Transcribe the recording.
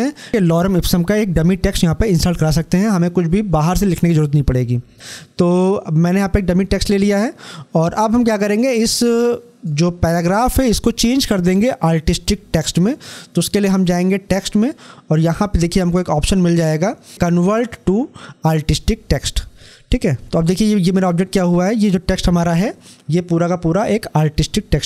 ये lorem Epson का एक डमी टेक्स्ट यहाँ पे इंस्टॉल करा सकते हैं, हमें कुछ भी बाहर से लिखने की ज़रूरत नहीं पड़ेगी। तो अब मैंने यहाँ पे एक डमी टेक्स्ट ले लिया है और अब हम क्या करेंगे, इस जो पैराग्राफ है इसको चेंज कर देंगे आर्टिस्टिक टेक्स्ट में। तो उसके लिए हम जाएंगे टेक्स्ट में और यहाँ पे देखिए हमको एक ऑप्शन मिल जाएगा कन्वर्ट टू आर्टिस्टिक टेक्स्ट। ठीक है, तो अब देखिए ये मेरा ऑब्जेक्ट क्या हुआ है, ये जो टेक्स्ट हमारा है ये पूरा का पूरा एक आर्टिस्टिक टेक्स्ट